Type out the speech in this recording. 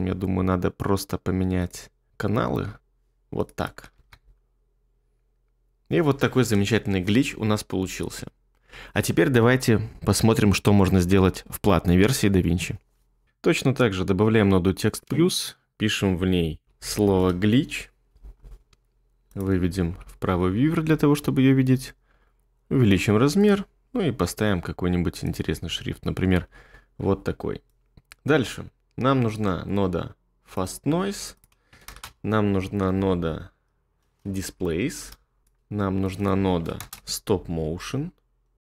Я думаю, надо просто поменять каналы. Вот так. И вот такой замечательный глич у нас получился. А теперь давайте посмотрим, что можно сделать в платной версии DaVinci. Точно так же добавляем ноду Text Plus, пишем в ней слово glitch, выведем в правый вьюер для того, чтобы ее видеть, увеличим размер, ну и поставим какой-нибудь интересный шрифт, например, вот такой. Дальше нам нужна нода Fast Noise, нам нужна нода Displays, нам нужна нода Stop Motion,